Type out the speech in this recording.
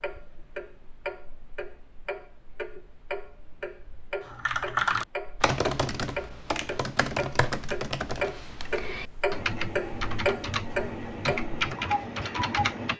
(no speech)